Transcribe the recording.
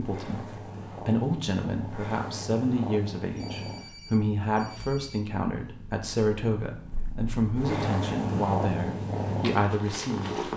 Simpleton, an old gentleman, perhaps 70 years of age, whom he had first encountered at Saratoga, and from whose attention, while there, he either received